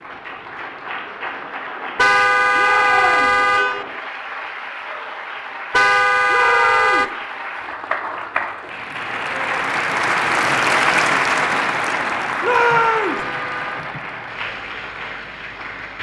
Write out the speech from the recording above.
(no speech)